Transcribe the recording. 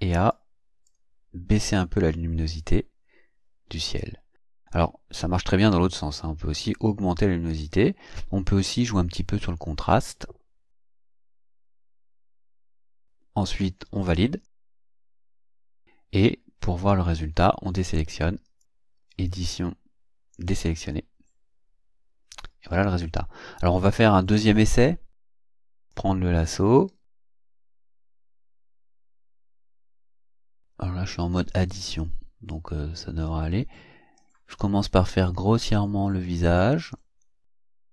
et à baisser un peu la luminosité du ciel. Alors ça marche très bien dans l'autre sens, hein. On peut aussi augmenter la luminosité, on peut aussi jouer un petit peu sur le contraste. Ensuite on valide, et pour voir le résultat on désélectionne, édition désélectionner, et voilà le résultat. Alors on va faire un deuxième essai, prendre le lasso. Alors là je suis en mode addition, donc ça devrait aller. Je commence par faire grossièrement le visage.